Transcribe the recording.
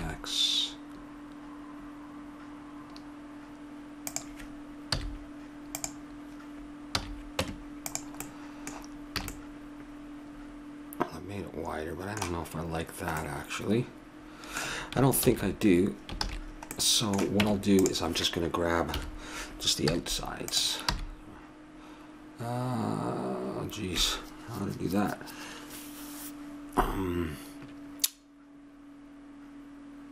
X. I made it wider, but I don't know if I like that actually. I don't think I do. So what I'll do is I'm just going to grab just the outsides. Geez, how to do that?